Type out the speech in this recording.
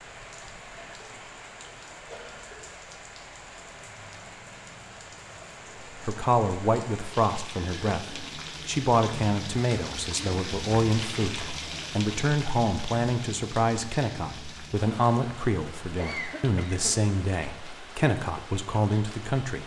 Her collar white with frost from her breath, she bought a can of tomatoes as though it were Orient fruit, and returned home planning to surprise Kennicott with an omelette creole for dinner. Of this same day, Kennicott was called into the country